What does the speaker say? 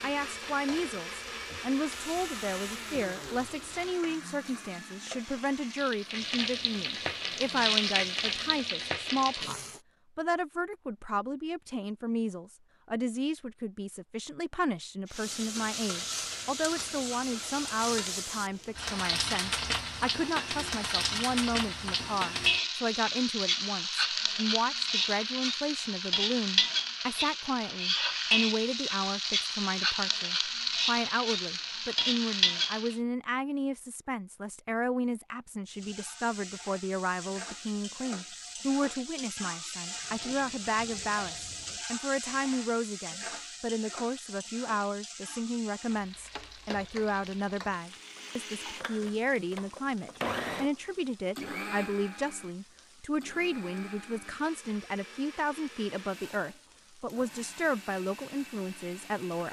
I asked why measles, and was told that there was a fear lest extenuating circumstances should prevent a jury from convicting me if I were indicted for typhus or smallpox, but that a verdict would probably be obtained for measles, a disease which could be sufficiently punished in a person of my age. Although it still wanted some hours of the time fixed for my ascent, I could not trust myself one moment from the car, so I got into it at once, and watched the gradual inflation of the balloon. I sat quietly, and awaited the hour fixed for my departure. Quiet outwardly, but inwardly I was in an agony of suspense lest Arowena's absence should be discovered before the arrival of the king and queen, who were to witness my ascent. I threw out a bag of ballast, and for a time we rose again, but in the course of a few hours the sinking recommenced, and I threw out another bag. This peculiarity in the climate, and attributed it, I believe justly, to a trade wind which was constant at a few thousand feet above the earth, but was disturbed by local influences at lower